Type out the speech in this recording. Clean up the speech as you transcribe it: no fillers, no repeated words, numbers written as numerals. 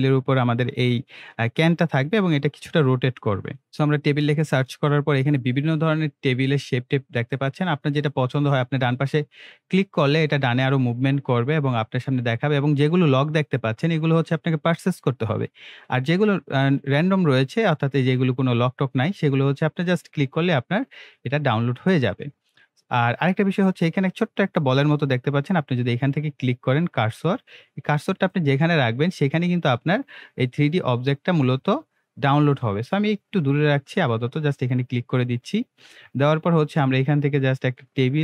টেবিলের উপর আমাদের এই ক্যানটা থাকবে এবং এটা কিছুটা রোটেট করবে। সো আমরা টেবিল লিখে সার্চ করার পর এখানে বিভিন্ন ধরনের টেবিলের শেপ টেপ দেখতে পাচ্ছেন। আপনার যেটা পছন্দ হয় আপনি ডান পাশে ক্লিক করলে এটা ডানে আরো মুভমেন্ট করবে এবং আপনার সামনে দেখাবে। এবং যেগুলো লক দেখতে পাচ্ছেন এগুলো হচ্ছে আপনাকে পারচেজ করতে হবে। আর যেগুলো র্যান্ডম রয়েছে অর্থাৎ যেগুলো কোনো লক টক নাই সেগুলো হচ্ছে আপনি জাস্ট ক্লিক করলে আপনার এটা ডাউনলোড হয়ে যাবে। আর আরেকটা বিষয় হচ্ছে এখানে ছোট্ট একটা বলের মতো দেখতে পাচ্ছেন। আপনি যদি এখান থেকে ক্লিক করেন কার্সর, এই কার্সরটা আপনি যেখানে রাখবেন সেখানে কিন্তু আপনার এই 3D অবজেক্টটা মূলত ডাউনলোড হবে। সো আমি একটু দূরে রাখছি আপাতত, জাস্ট এখানে ক্লিক করে দিচ্ছি। দেওয়ার পর হচ্ছে আমরা এখান থেকে জাস্ট একটা টেবিল